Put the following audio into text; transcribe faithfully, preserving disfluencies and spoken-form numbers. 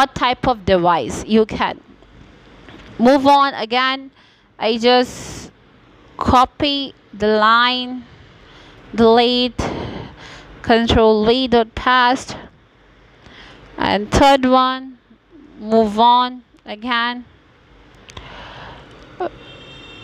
what type of device you can. Move on. Again, I just copy the line, delete, control V dot paste, and third one, move on. Again,